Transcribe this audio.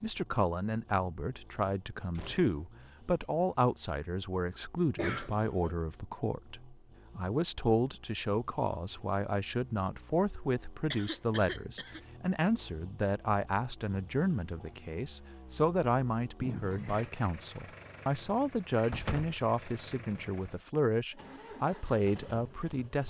Mr. Cullen and Albert tried to come too, but all outsiders were excluded by order of the court. I was told to show cause why I should not forthwith produce the letters, and answered that I asked an adjournment of the case so that I might be heard by counsel. I saw the judge finish off his signature with a flourish. I played a pretty desperate